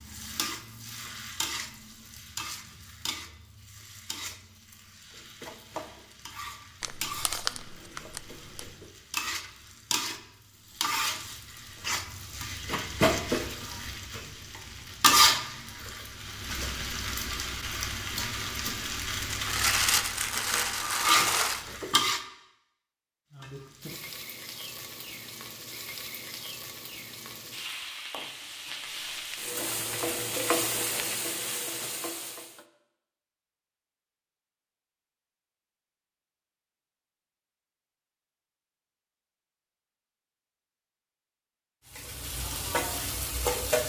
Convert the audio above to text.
(no speech)